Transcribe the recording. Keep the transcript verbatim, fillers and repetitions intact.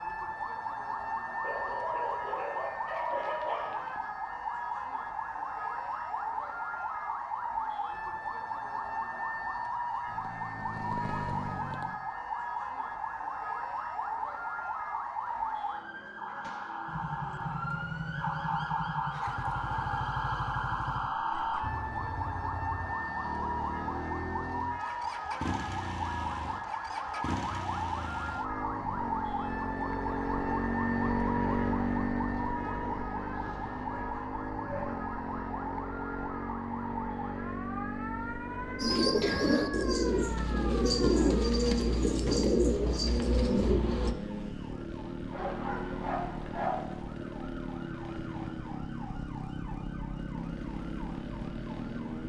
(no speech)